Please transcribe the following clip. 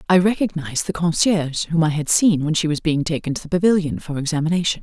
I recognized the concierge whom I had seen when she was being taken to the pavilion for examination.